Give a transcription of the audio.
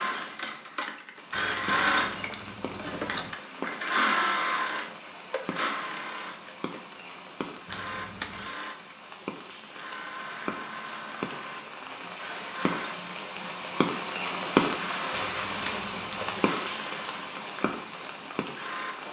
(no speech)